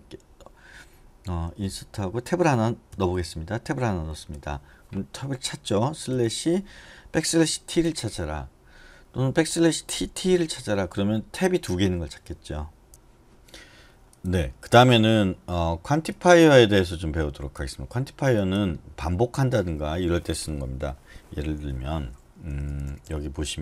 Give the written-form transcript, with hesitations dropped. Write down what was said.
인서트하고 탭을 하나 넣어보겠습니다. 탭을 하나 넣습니다. 그럼 탭을 찾죠. 슬래시 백슬래시 t를 찾아라 또는 백슬래시 tt를 찾아라. 그러면 탭이 2개 있는 걸 찾겠죠. 네, 그 다음에는 퀀티파이어에 대해서 좀 배우도록 하겠습니다. 퀀티파이어는 반복한다든가 이럴 때 쓰는 겁니다. 예를 들면 여기 보시면